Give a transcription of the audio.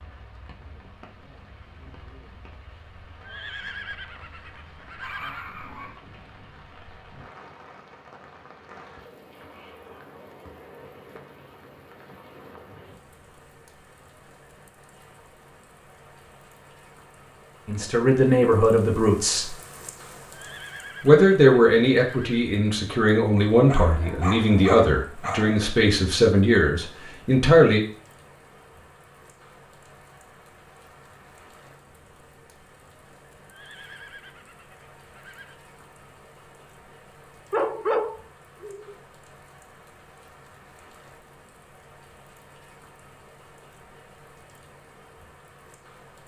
To rid the neighborhood of the brutes. Whether there were any equity in securing only one party and leaving the other during the space of 7 years, entirely